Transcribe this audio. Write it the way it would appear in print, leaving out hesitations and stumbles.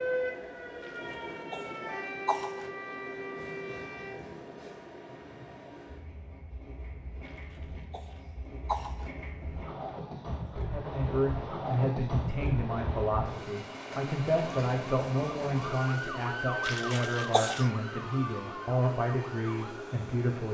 Angry, and had been detained in my philosophy. I confess that I felt no more inclined to act up to the letter of our agreement than he did. All by degrees, and beautifully